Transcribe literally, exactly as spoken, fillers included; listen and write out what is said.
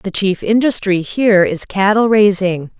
The chief industry here is cattle raising.